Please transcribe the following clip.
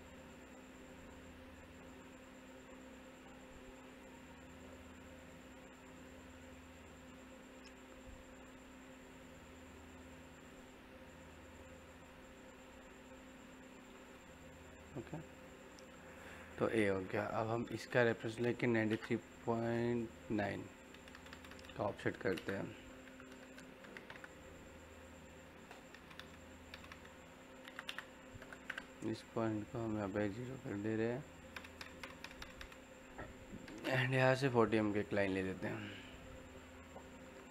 Okay, तो ए हो गया। अब हम इसका रेफरेंस लेके 93.9 का ऑफसेट करते हैं। इस पॉइंट को हम यहाँ पे 0 कर दे रहे हैं एंड यहाँ से 40 mm की एक लाइन ले लेते हैं।